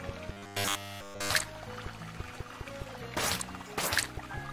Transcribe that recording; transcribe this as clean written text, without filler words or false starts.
(no speech)